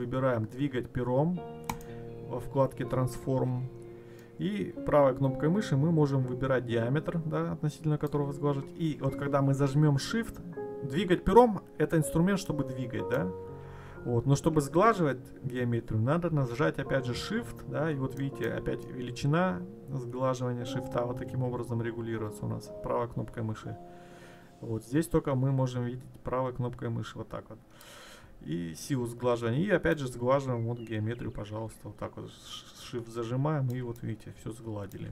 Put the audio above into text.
Выбираем «Двигать пером» во вкладке «Transform». И правой кнопкой мыши мы можем выбирать диаметр, да, относительно которого сглаживать. И вот когда мы зажмем Shift, двигать пером — это инструмент, чтобы двигать, да. Вот. Но чтобы сглаживать геометрию, надо нажать опять же Shift, да, и вот видите, опять величина сглаживания шрифта вот таким образом регулируется у нас правой кнопкой мыши. Вот здесь только мы можем видеть правой кнопкой мыши вот так вот. И силу сглаживания. И опять же сглаживаем вот геометрию, пожалуйста, вот так вот Shift зажимаем и вот видите, все сгладили.